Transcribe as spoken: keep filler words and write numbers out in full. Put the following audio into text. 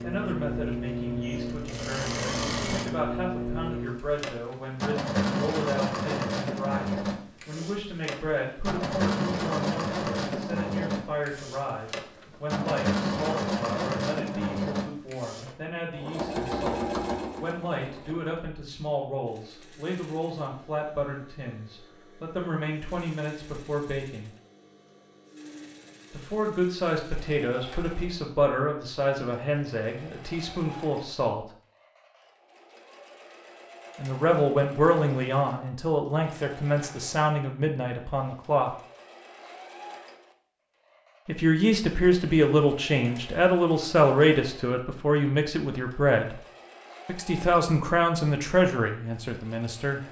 Another method of making yeast with the bread dough is to take about half a pound of your bread dough when risen, roll it out thin, and dry it. When you wish to make bread, put a quart of lukewarm milk to it, set it near the fire to rise. When light, scald the flour, and let it be till lukewarm, then add the yeast and salt. When light, do it up into small rolls. Lay the rolls on flat buttered tins. Let them remain twenty minutes before baking. To four good sized potatoes, put a piece of butter of the size of a hen's egg, a tea spoonful of salt, and the revel went whirlingly on, until at length there commenced the sounding of midnight upon the clock. If your yeast appears to be a little changed, add a little saleratus to it before you mix it with your bread. Sixty thousand crowns in the treasury, answered the minister.